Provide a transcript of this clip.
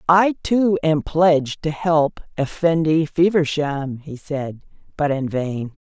I too am pledged to help Effendi Feversham, he said, but in vain.